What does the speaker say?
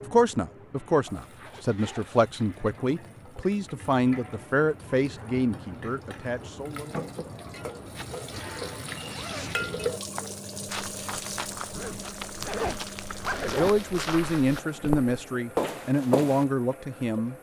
Of course not, said Mr. Flexen quickly, pleased to find that the ferret-faced gamekeeper attached so little. The village was losing interest in the mystery, and it no longer looked to him